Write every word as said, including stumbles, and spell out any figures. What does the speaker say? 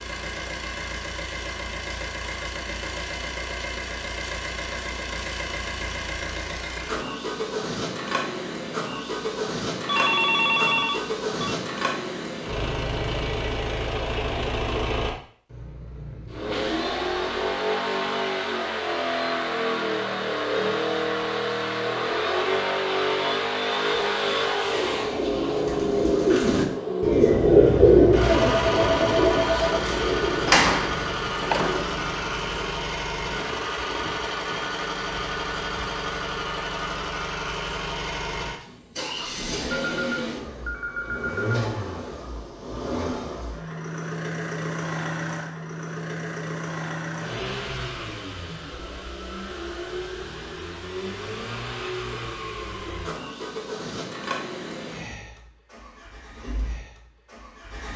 (no speech)